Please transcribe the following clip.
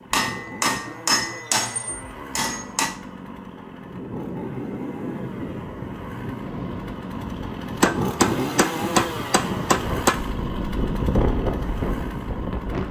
(no speech)